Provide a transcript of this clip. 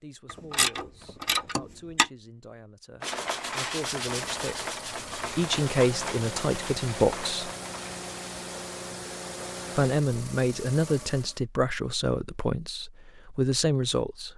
These were small wheels, about 2 inches in diameter and 1/4 of an inch thick, each encased in a tight-fitting box. Van Emmen made another tentative brush or so at the points, with the same result.